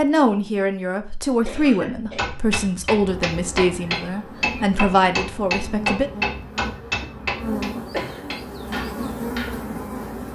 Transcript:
Known here in Europe 2 or 3 women, persons older than Miss Daisy Miller, and provided for respectability.